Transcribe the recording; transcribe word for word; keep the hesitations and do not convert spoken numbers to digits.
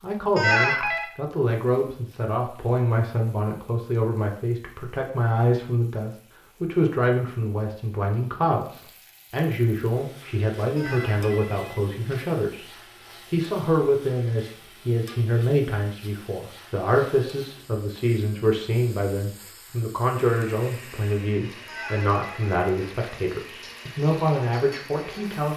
Hi Colorado. Got the leg ropes and set off, pulling my sunbonnet closely over my face to protect my eyes from the dust, which was driving from the west in blinding clouds. As usual, she had lighted her candle without closing her shutters. He saw her within as he had seen her many times before. The artifices of the seasons were seen by them from the conjurer's own point of view, and not from that of the spectators. Milk on an average fourteen calories